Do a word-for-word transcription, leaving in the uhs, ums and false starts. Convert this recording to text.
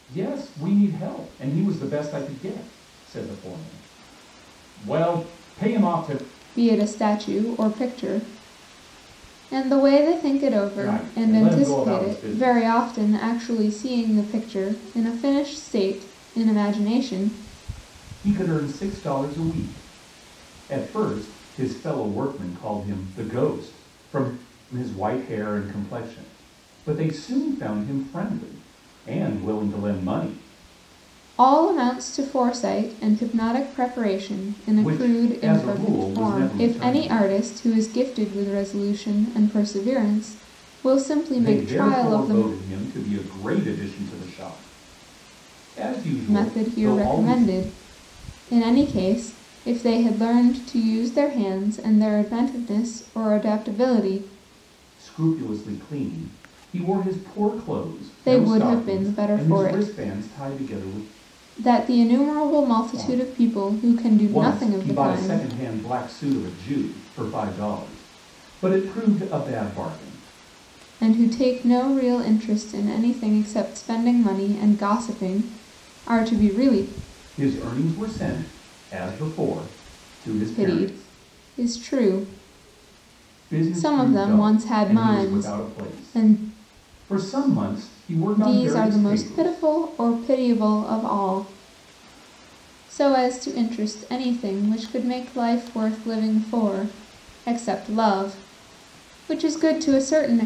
Yes, we need help, and he was the best I could get, said the foreman. Well, pay him off to... be it a statue or picture. And the way they think it over right. and, and anticipate it, very often actually seeing the picture in a finished state in imagination, he could earn six dollars a week. At first, his fellow workmen called him the Ghost, from his white hair and complexion, but they soon found him friendly and willing to lend money. All amounts to foresight and hypnotic preparation in a Which, crude, imperfect form. If any artist who is gifted with resolution and perseverance will simply they make trial of them. They voted him to be a great addition to the shop. As usual, method here recommended. In any case, if they had learned to use their hands and their inventiveness or adaptability, scrupulously clean, he wore his poor clothes, they no would have been the better and for his it. Wristbands tied together with that the innumerable multitude of people who can do Once, nothing of the kind. He bought a second-hand black suit of a Jew for five dollars, but it proved a bad bargain. And who take no real interest in anything except spending money and gossiping, are to be really. His earnings were sent, as before, to his pitied. Parents. Is true. Business some of them once had minds, and for some months he worked on these are the most tables. Pitiful or pitiable of all, so as to interest anything which could make life worth living for, except love, which is good to a certain